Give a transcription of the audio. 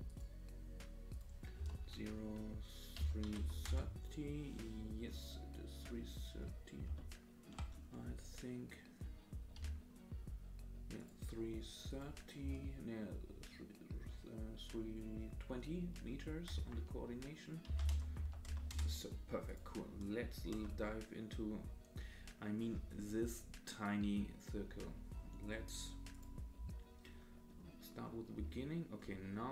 0330. Yes, it is 330. I think. Yeah, 330. No, 320 meters on the coordination. So perfect, cool. Let's dive into, I mean, this tiny circle. Let's start with the beginning. Okay, now